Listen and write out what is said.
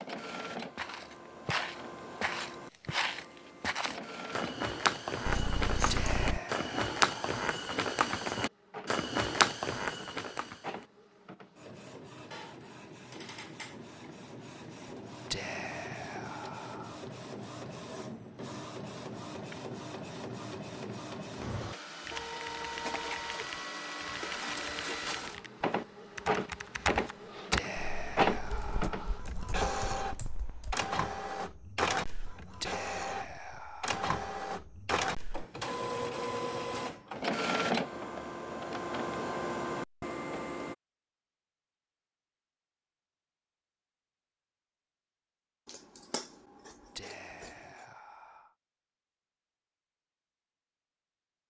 (no speech)